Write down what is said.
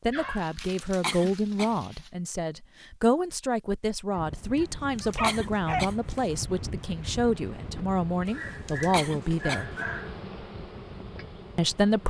Then the crab gave her a golden rod and said, "Go and strike with this rod 3 times upon the ground on the place which the king showed you, and tomorrow morning the wall will be there." Then the